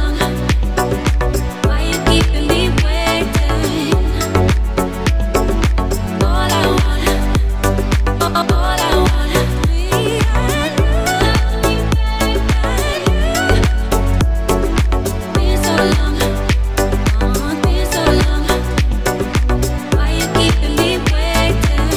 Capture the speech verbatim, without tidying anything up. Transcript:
(no speech)